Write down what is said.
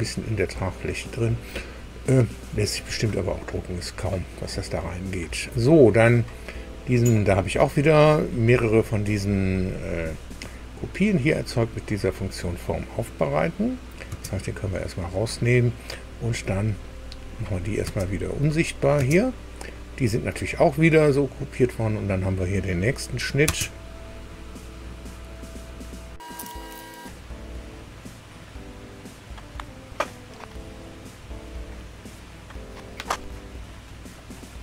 bisschen in der Tragfläche drin. Lässt sich bestimmt aber auch drucken, ist kaum, was das da reingeht. So, dann da habe ich auch wieder mehrere von diesen Kopien hier erzeugt mit dieser Funktion Form aufbereiten. Das heißt, den können wir erstmal rausnehmen und dann machen wir die erstmal wieder unsichtbar hier. Die sind natürlich auch wieder so kopiert worden und dann haben wir hier den nächsten Schnitt.